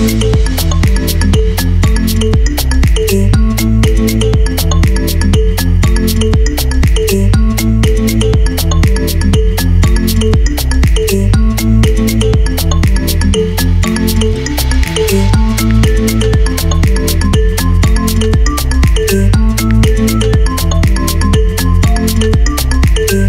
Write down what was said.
(no speech)